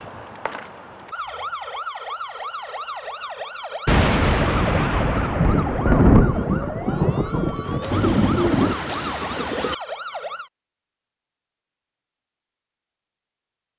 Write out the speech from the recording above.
(no speech)